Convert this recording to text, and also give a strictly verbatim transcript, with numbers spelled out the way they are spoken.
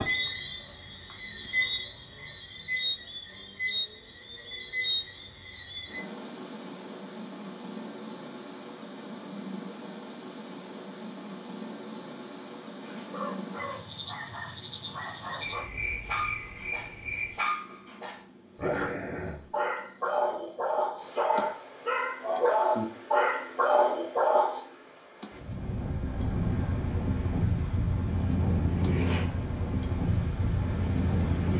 (no speech)